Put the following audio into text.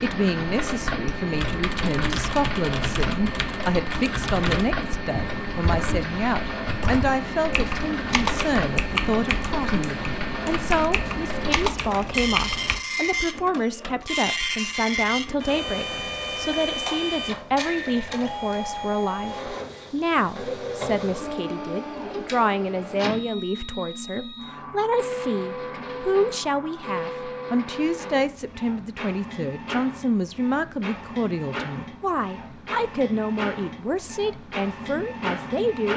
It being necessary for me to return to Scotland soon, I had fixed on the next day for my setting out, and I felt a tender concern at the thought of parting with him. And so Miss Kitty's ball came off, and the performers kept it up from sundown till daybreak, so that it seemed as if every leaf in the forest were alive. "Now," said Miss Katydid, drawing an azalea leaf towards her, "let us see, whom shall we have?" On Tuesday, September the 23rd, Johnson was remarkably cordial to me. "Why, I could no more eat worsted and fur as they do